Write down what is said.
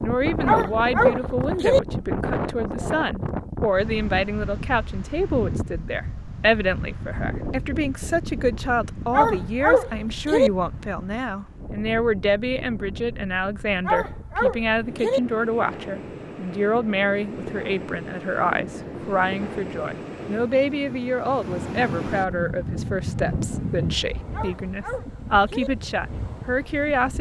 nor even the wide, beautiful window which had been cut toward the sun, or the inviting little couch and table which stood there, evidently for her. After being such a good child all the years, I am sure you won't fail now. And there were Debbie and Bridget and Alexander, peeping out of the kitchen door to watch her, and dear old Mary with her apron at her eyes, crying for joy. No baby of a year old was ever prouder of his first steps than she. Eagerness. I'll keep it shut. Her curiosity